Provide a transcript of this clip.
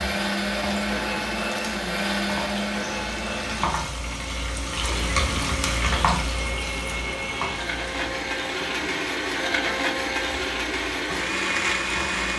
(no speech)